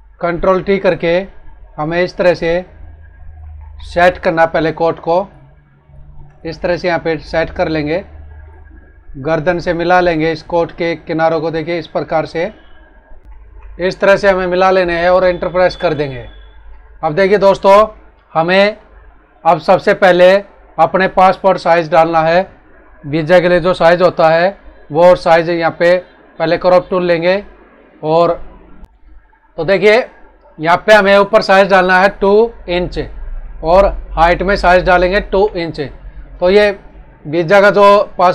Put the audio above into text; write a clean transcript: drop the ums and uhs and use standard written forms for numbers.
Control T करके हमें इस तरह से सेट करना, पहले कोट को इस तरह से यहाँ पे सेट कर लेंगे, गर्दन से मिला लेंगे इस कोट के किनारों को। देखिए इस प्रकार से इस तरह से हमें मिला लेने हैं और एंटर प्रेस कर देंगे। अब देखिए दोस्तों, हमें अब सबसे पहले अपने पासपोर्ट साइज़ डालना है। वीज़ा के लिए जो साइज़ होता है वो साइज़ यहाँ पे पहले क्रॉप टूल लेंगे और तो देखिए यहाँ पे हमें ऊपर साइज़ डालना है 2 इंच और हाइट में साइज़ डालेंगे 2 इंच। तो ये वीज़ा का जो